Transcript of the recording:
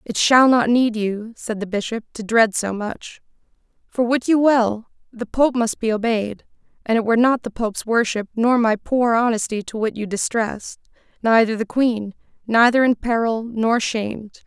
"It shall not need you," said the bishop, "to dread so much. For wit you well, the Pope must be obeyed, and it were not the Pope's worship, nor my poor honesty to wit you distressed, neither the Queen, neither in peril nor shamed.